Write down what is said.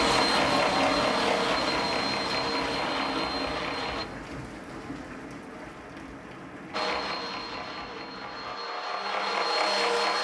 (no speech)